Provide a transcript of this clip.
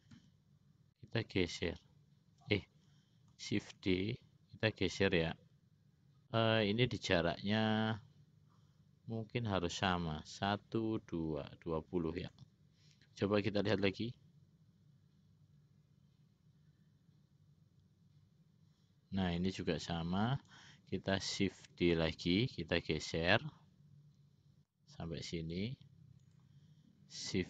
kita geser, shift D, kita geser ya. Ini di jaraknya mungkin harus sama, 1, 2, 20 ya. Coba kita lihat lagi. Nah, ini juga sama, kita shift D lagi, kita geser sampai sini, shift